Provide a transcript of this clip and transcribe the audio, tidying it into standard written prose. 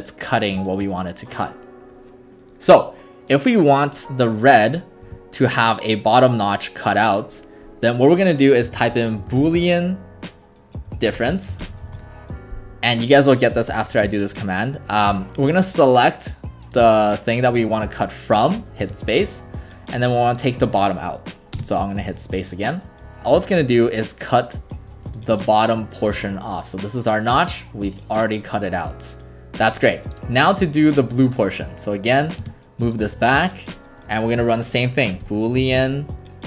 it's cutting what we want it to cut. So if we want the red to have a bottom notch cut out, then what we're going to do is type in Boolean difference. And you guys will get this after I do this command. We're going to select the thing that we want to cut from, hit space, and then we want to take the bottom out. So I'm going to hit space again. All it's going to do is cut the bottom portion off. So this is our notch. We've already cut it out. That's great. Now to do the blue portion. So again, move this back and we're going to run the same thing. Boolean